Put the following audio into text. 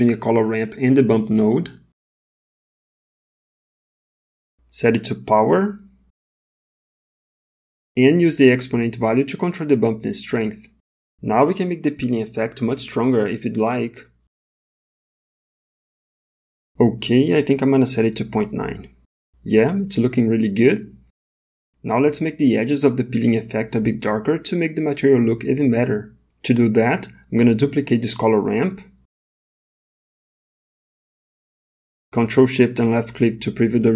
a color ramp in the bump node. Set it to power. And use the exponent value to control the bumpness strength. Now we can make the peeling effect much stronger if you'd like. Okay, I think I'm gonna set it to 0.9. Yeah, it's looking really good. Now let's make the edges of the peeling effect a bit darker to make the material look even better. To do that, I'm gonna duplicate this color ramp. Ctrl Shift and left click to preview the